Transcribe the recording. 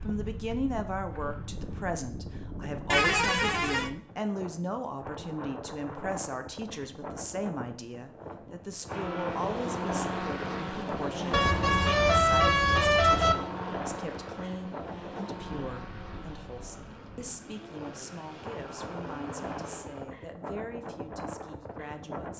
From the beginning of our work to the present, I have always had the feeling, and lose no opportunity to impress our teachers with the same idea, that the school will always be supported in proportion as the inside of the institution is kept clean and pure and wholesome. This speaking of small gifts reminds me to say that very few Tuskegee graduates